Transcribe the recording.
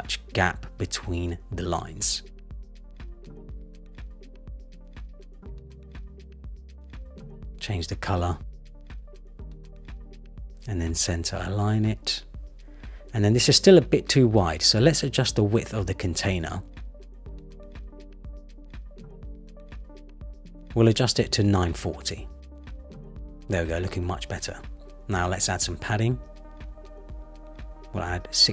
much gap between the lines. Change the color and then center align it. And then this is still a bit too wide, so let's adjust the width of the container. We'll adjust it to 940. There we go, looking much better. Now let's add some padding. We'll add